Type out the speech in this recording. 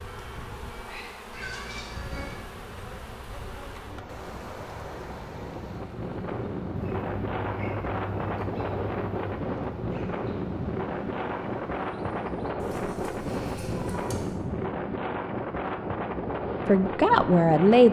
Forgot where I laid